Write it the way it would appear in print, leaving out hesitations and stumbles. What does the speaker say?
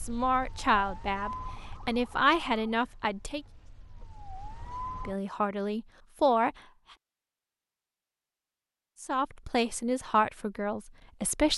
smart child, Bab. And if I had enough, I'd take Billy heartily, for soft place in his heart for girls, especially